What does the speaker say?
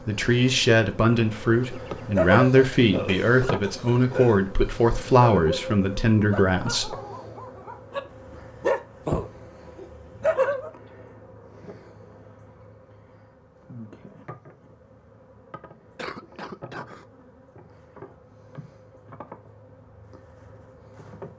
The trees shed abundant fruit, and round their feet the earth of its own accord put forth flowers from the tender grass.